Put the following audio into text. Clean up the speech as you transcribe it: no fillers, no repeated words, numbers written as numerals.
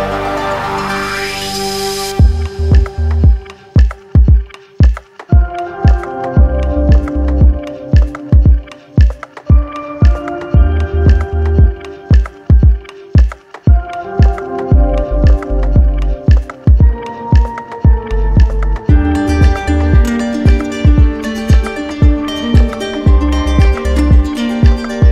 (no speech)